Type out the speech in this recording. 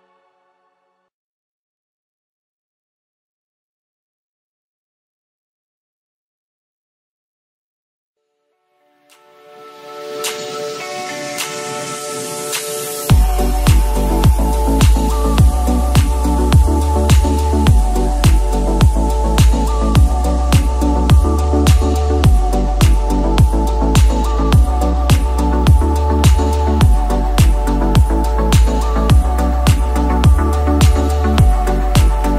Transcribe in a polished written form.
(no speech)